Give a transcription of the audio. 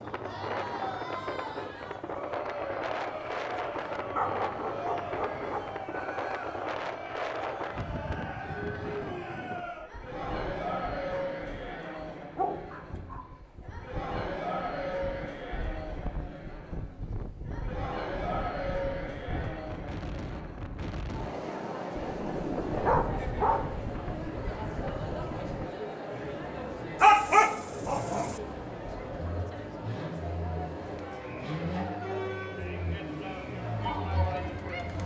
(no speech)